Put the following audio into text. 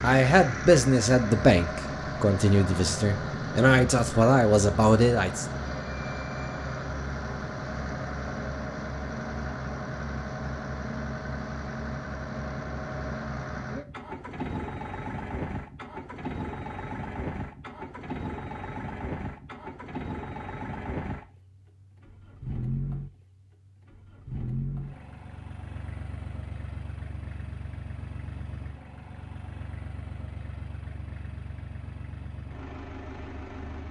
"I had business at the bank," continued the visitor, "and I thought while I was about it,